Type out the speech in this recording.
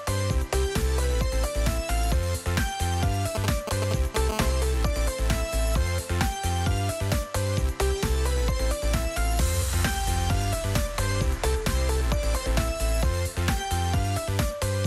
(no speech)